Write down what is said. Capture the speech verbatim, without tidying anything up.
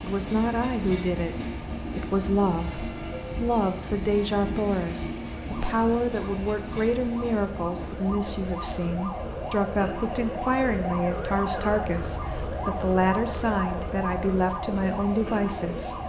It was not I who did it. It was love. Love for Dejah Thoris, a power that would work greater miracles than this you have seen." Drucca looked inquiringly at Tars Tarkas, but the latter signed that I be left to my own devices.